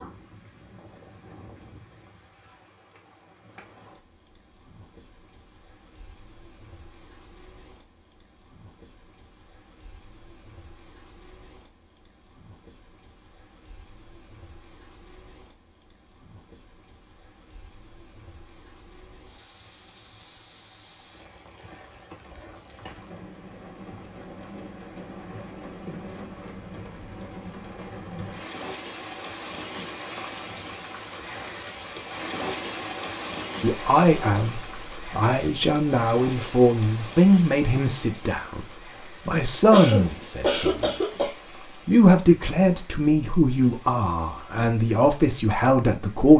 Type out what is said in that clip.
I shall now inform you. Then made him sit down. My son, said he, you have declared to me who you are, and the office you held at the court